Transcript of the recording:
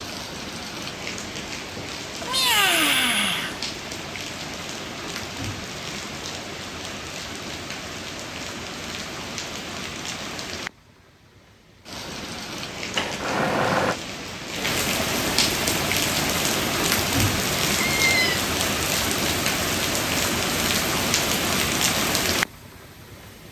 (no speech)